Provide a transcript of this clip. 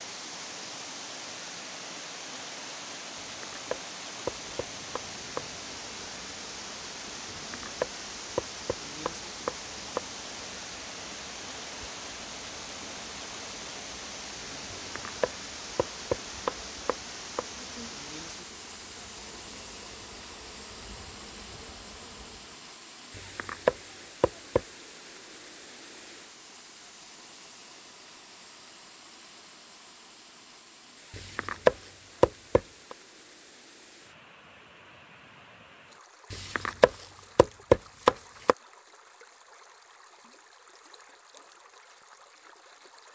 (no speech)